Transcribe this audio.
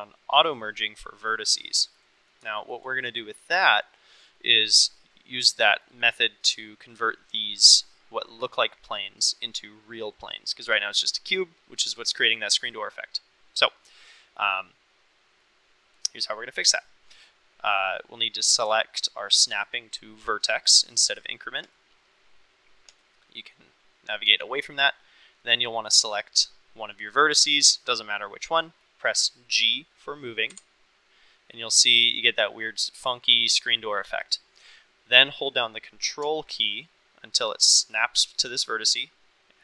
auto merging for vertices. Now what we're going to do with that is use that method to convert these what look like planes into real planes, because right now it's just a cube, which is what's creating that screen door effect. So here's how we're going to fix that. We'll need to select our snapping to vertex instead of increment. You can navigate away from that. Then you'll want to select one of your vertices, doesn't matter which one. Press G for moving, and you'll see you get that weird funky screen door effect. Then hold down the Control key until it snaps to this vertice,